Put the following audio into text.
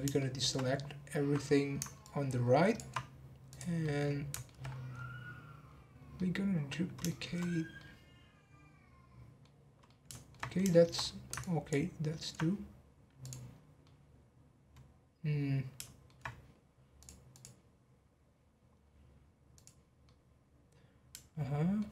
We're gonna deselect everything on the right, and we're gonna duplicate. Okay, that's okay. That's 2.